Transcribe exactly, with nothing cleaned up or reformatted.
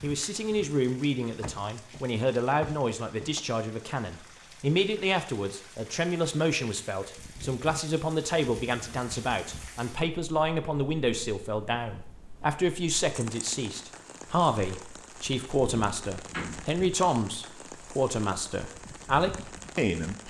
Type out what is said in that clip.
He was sitting in his room reading at the time when he heard a loud noise like the discharge of a cannon. Immediately afterwards, a tremulous motion was felt, some glasses upon the table began to dance about, and papers lying upon the windowsill fell down. After a few seconds it ceased. Harvey, Chief Quartermaster. Henry Toms, Quartermaster. Alec? Canaan,